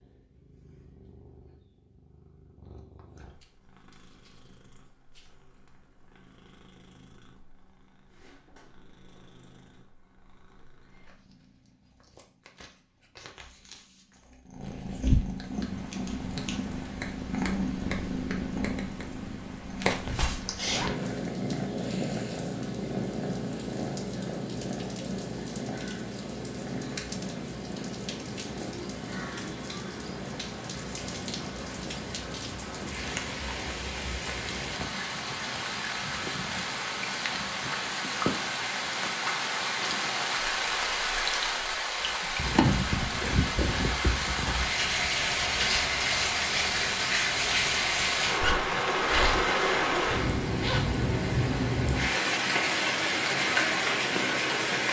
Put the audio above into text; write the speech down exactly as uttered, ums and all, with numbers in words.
(no speech)